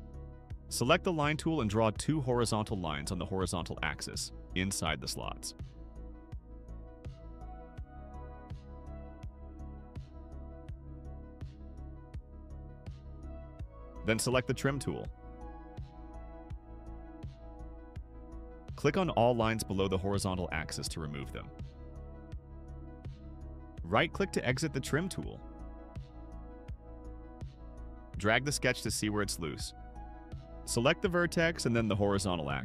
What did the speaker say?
Select the Line tool and draw 2 horizontal lines on the horizontal axis, inside the slots. Then select the Trim tool. Click on all lines below the horizontal axis to remove them. Right-click to exit the Trim tool. Drag the sketch to see where it's loose. Select the vertex and then the horizontal axis.